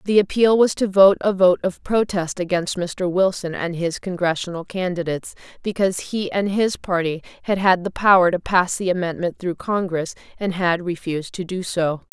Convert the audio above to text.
The appeal was to vote a vote of protest against Mr. Wilson and his congressional candidates because he and his party had had the power to pass the amendment through Congress and had refused to do so.